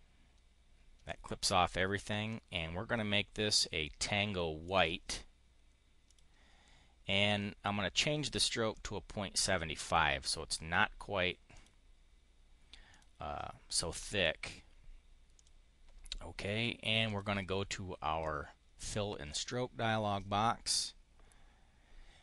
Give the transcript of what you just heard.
That clips off everything, and we're going to make this a Tango white. And I'm going to change the stroke to a 0.75, so it's not quite so thick. Okay, and we're going to go to our fill and stroke dialog box,